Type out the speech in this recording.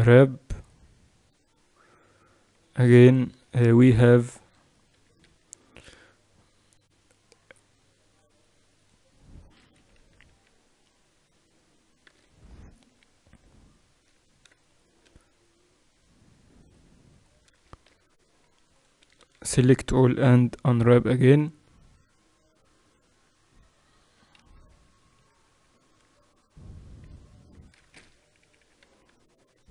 rab. Again we have select all and unwrap again.